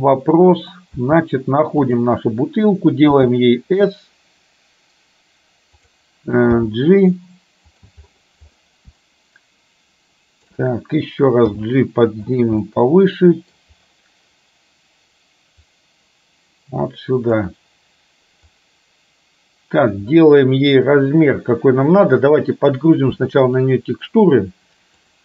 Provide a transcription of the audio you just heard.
вопрос. Значит, находим нашу бутылку, делаем ей S, G. Так, еще раз G поднимем повыше. Вот сюда. Так, делаем ей размер, какой нам надо. Давайте подгрузим сначала на нее текстуры.